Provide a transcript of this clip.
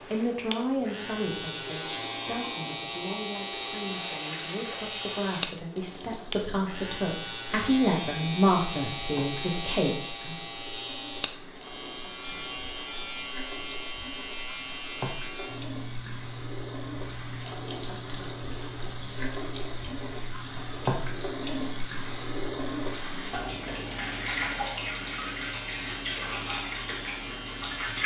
In the dry and sunny places, dozens of long legged hindlings raced off the grass at every step the passer took. At 11 Martha appeared with cake.